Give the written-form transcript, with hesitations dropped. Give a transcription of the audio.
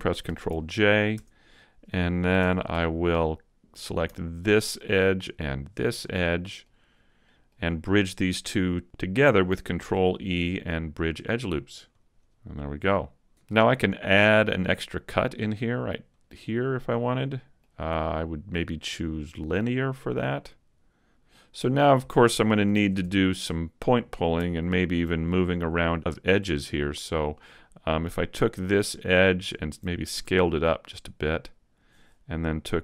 press Control J, and then I will select this edge and bridge these two together with Control E and bridge edge loops. And there we go. Now I can add an extra cut in here, right here if I wanted. I would maybe choose linear for that. So now, of course, I'm going to need to do some point pulling and maybe even moving around of edges here. So if I took this edge and maybe scaled it up just a bit, and then took